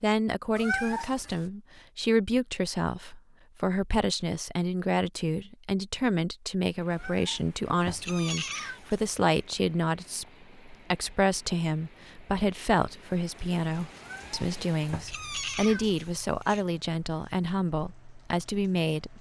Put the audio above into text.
Then, according to her custom, she rebuked herself for her pettishness and ingratitude, and determined to make a reparation to honest William for the slight she had not expressed to him, but had felt for his piano misdoings, and indeed was so utterly gentle and humble as to be made